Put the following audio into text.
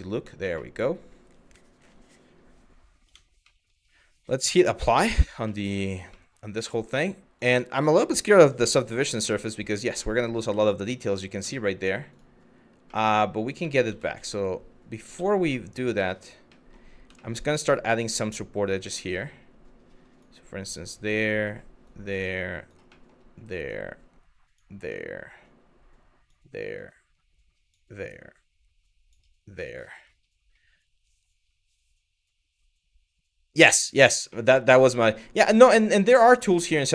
look. There we go. Let's hit apply on this whole thing. And I'm a little bit scared of the subdivision surface because yes, we're gonna lose a lot of the details you can see right there. But we can get it back. So before we do that, I'm just gonna start adding some support edges here. So for instance, there, Yes, that was my, yeah, no, and there are tools here in